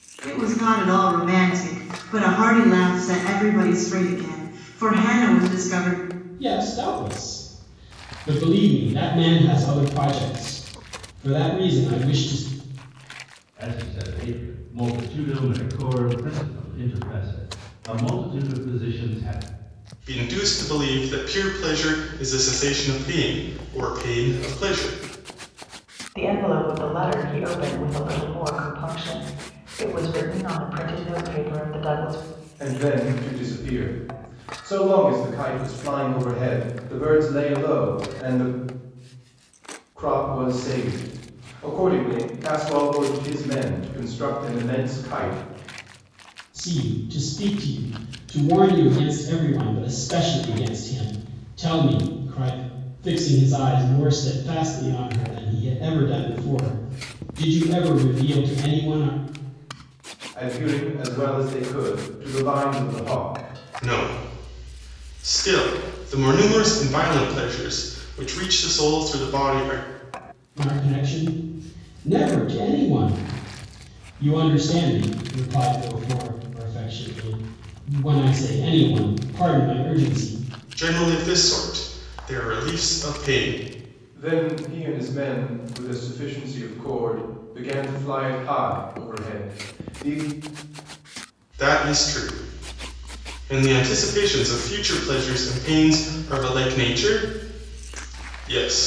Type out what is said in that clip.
It was not at all romantic, but a hearty laugh set everybody straight again, for Hannah was discovered. Yes, doubtless. But believe me, that man has other projects. For that reason, I wish to... As he said, hatred, multitudinum meritor principum interpresset. A multitude of physicians have been induced to believe that pure pleasure is the cessation of pain, or pain of pleasure. The envelope of the letter he opened with a little more compunction. It was written on the printed notepaper of the Douglas. And then to disappear. So long as the kite was flying overhead, the birds lay low, and the crop was saved. Accordingly, Caswell ordered his men to construct an immense kite. See, to speak to you, to warn you against everyone, but especially against him. Tell me, cried, fixing his eyes more steadfastly on her than he had ever done before. Did you ever reveal to anyone? Adhering as well as they could to the lines of the hawk. No. Still, the more numerous and violent pleasures which reach the soul through the body are... Our connection? Never to anyone. You understand me, replied Beaufort affectionately. When I say anyone, pardon my urgency. Generally of this sort, they are reliefs of pain. Then he and his men, with a sufficiency of cord, began to fly it high overhead. That is true. And the anticipations of future pleasures and pains are of a like nature? Yes.